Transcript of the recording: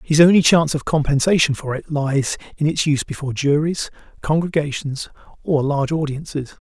His only chance of compensation for it lies in its use before juries, congregations, or large audiences.